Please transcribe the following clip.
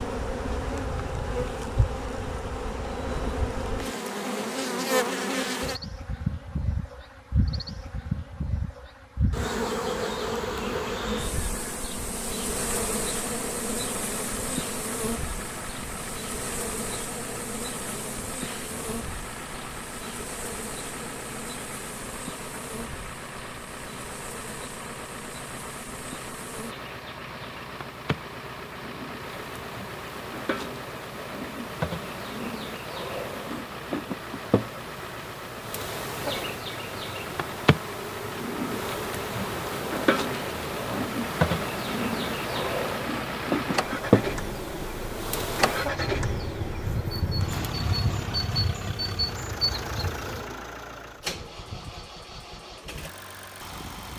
(no speech)